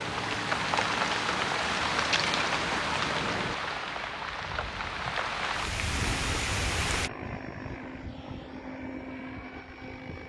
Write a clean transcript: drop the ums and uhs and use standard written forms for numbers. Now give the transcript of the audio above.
(no speech)